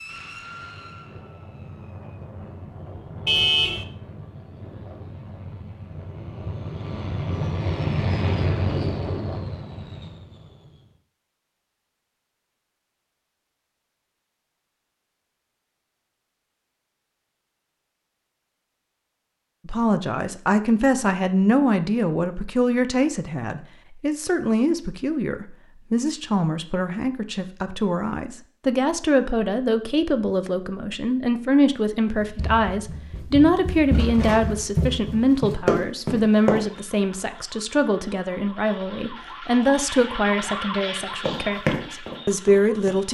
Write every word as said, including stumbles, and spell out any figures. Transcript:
Apologize. I confess I had no idea what a peculiar taste it had. It certainly is peculiar. Missus Chalmers put her handkerchief up to her eyes. The gastropoda, though capable of locomotion and furnished with imperfect eyes, do not appear to be endowed with sufficient mental powers for the members of the same sex to struggle together in rivalry, and thus to acquire secondary sexual characters. There's very little to